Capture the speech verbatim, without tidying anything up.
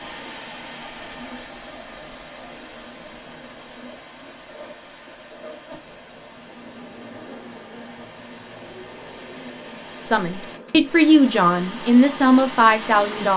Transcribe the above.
Summoned. Paid for you, John, in the sum of five thousand dollars.